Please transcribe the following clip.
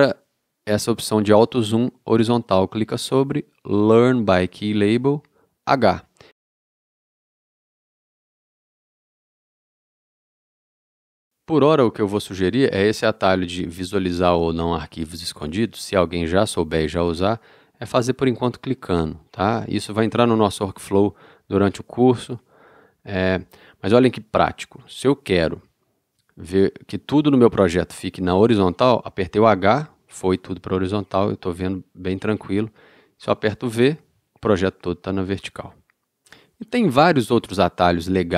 essa opção de auto zoom horizontal, clica sobre Learn by Key Label H. Por hora, o que eu vou sugerir é esse atalho de visualizar ou não arquivos escondidos. Se alguém já souber e já usar, é fazer por enquanto clicando, tá? Isso vai entrar no nosso workflow durante o curso. Mas olhem que prático. Se eu quero ver que tudo no meu projeto fique na horizontal, apertei o H, foi tudo para horizontal, eu estou vendo bem tranquilo. Se eu aperto o V, o projeto todo está na vertical. E tem vários outros atalhos legais